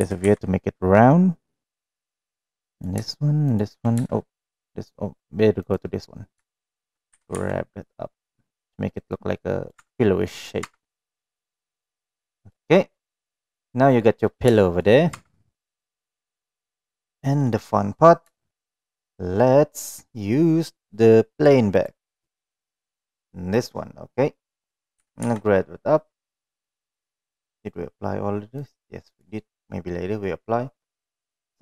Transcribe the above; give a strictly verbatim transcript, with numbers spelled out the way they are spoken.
So we have to make it round. And this one, this one, oh, this, oh, we have to go to this one. Wrap it up. Make it look like a pillowish shape. Okay. Now you got your pillow over there. And the fun part. Let's use the plain bag. This one, okay. I'm gonna grab it up. Did we apply all of this? Yes, we did. Maybe later we apply.